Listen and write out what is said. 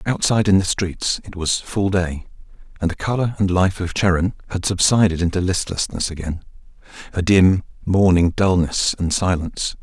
Outside in the streets it was full day, and the colour and life of Charon had subsided into listlessness again, a dim, morning dullness and silence.